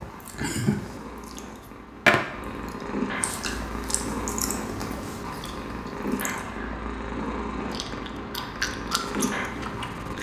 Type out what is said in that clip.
(no speech)